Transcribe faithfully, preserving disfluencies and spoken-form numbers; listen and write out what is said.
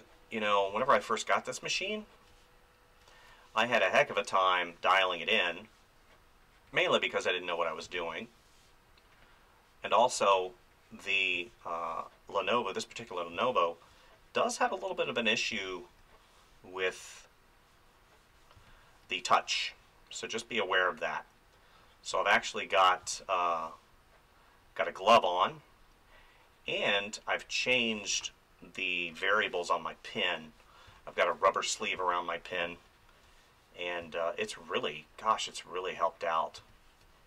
you know, whenever I first got this machine, I had a heck of a time dialing it in, mainly because I didn't know what I was doing. And also, the uh, Lenovo, this particular Lenovo, does have a little bit of an issue with the touch. So just be aware of that. So I've actually got, uh, got a glove on, and I've changed the variables on my pin. I've got a rubber sleeve around my pin, and uh, it's really, gosh, it's really helped out.